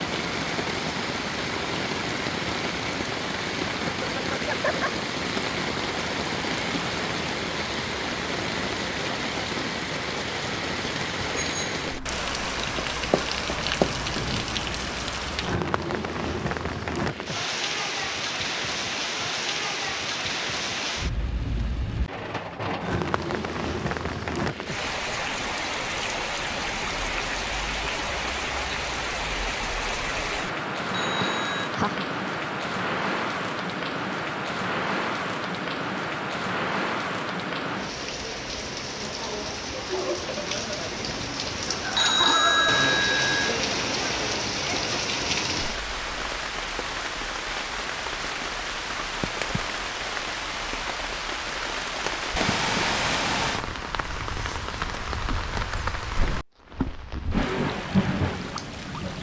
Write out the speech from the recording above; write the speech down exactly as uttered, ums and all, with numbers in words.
(no speech)